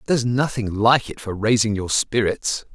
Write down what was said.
There's nothing like it for raising your spirits.